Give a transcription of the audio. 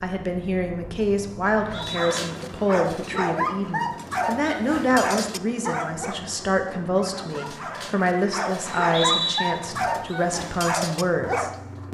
I had been hearing McKay's wild comparison of the pole with the tree of Eden, and that no doubt was the reason why such a start convulsed me, for my listless eyes had chanced to rest upon some words.